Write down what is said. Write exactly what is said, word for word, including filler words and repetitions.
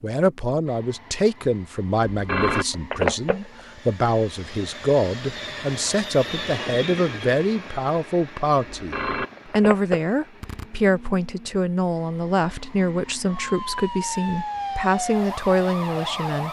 Whereupon I was taken from my magnificent prison, the bowels of his god, and set up at the head of a very powerful party. And over there, Pierre pointed to a knoll on the left, near which some troops could be seen, passing the toiling militiamen,